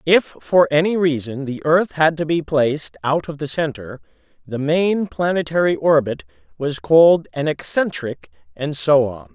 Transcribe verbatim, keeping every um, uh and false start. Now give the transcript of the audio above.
If for any reason the Earth had to be placed out of the center, the main planetary orbit was called an eccentric, and so on.